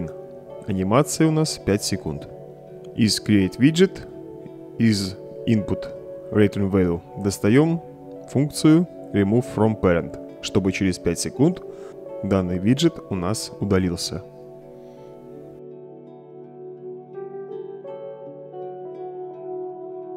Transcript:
Анимация у нас 5 секунд. Из Create Widget, из Input Return Value достаем функцию Remove from Parent, чтобы через 5 секунд данный виджет у нас удалился.